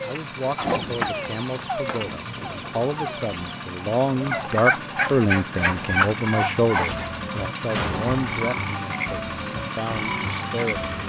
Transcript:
I was walking toward the Camel's Pagoda when all of a sudden a long, dark, curling thing came over my shoulder, and I felt a warm breath in my face and found to stare at me.